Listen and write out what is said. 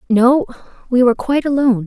No, we were quite alone.